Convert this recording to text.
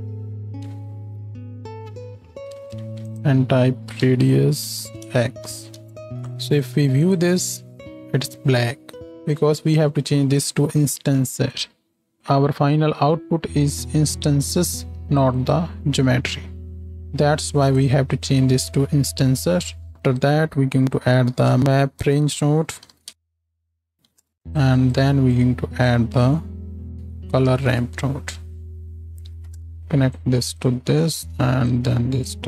and type radius x. So if we view this, it's black because we have to change this to instances. Our final output is instances, not the geometry. That's why we have to change this to instances. After that, we're going to add the map range node, and then we're going to add the color ramp node. Connect this to this and then this to